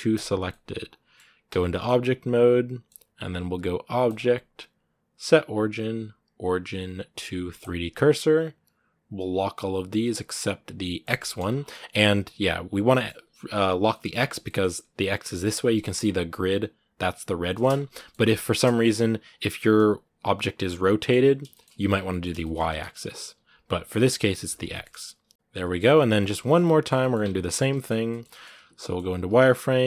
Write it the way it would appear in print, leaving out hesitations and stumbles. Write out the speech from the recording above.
to selected. Go into object mode, and then we'll go object, set origin, origin to 3D cursor. We'll lock all of these except the X one. And yeah, we want to lock the X because the X is this way. You can see the grid, that's the red one. But if for some reason, if your object is rotated, you might want to do the Y axis. But for this case, it's the X. There we go. And then just one more time, we're going to do the same thing. So we'll go into wireframe.